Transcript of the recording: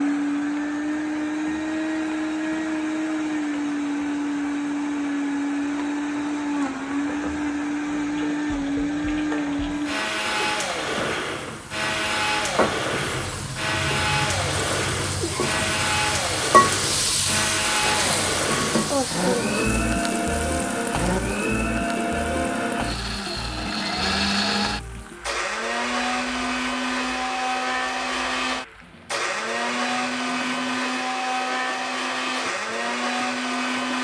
(no speech)